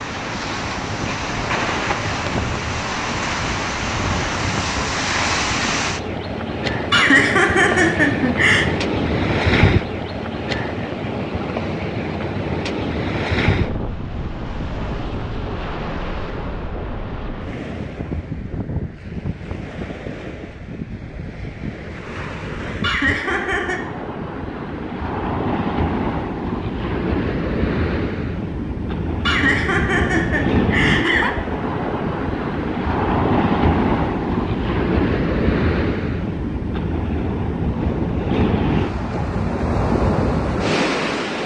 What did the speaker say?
(no speech)